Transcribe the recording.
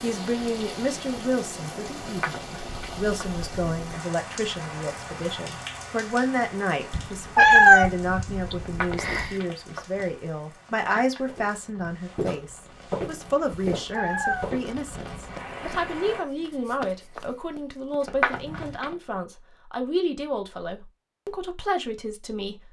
He's bringing Mr. Wilson for the evening. Wilson was going as electrician of the expedition. Toward 1 that night, his footman ran to knock me up with the news that Peters was very ill. My eyes were fastened on her face. It was full of reassurance, of free innocence. But I believe I'm legally married, according to the laws both of England and France. I really do, old fellow. Think what a pleasure it is to me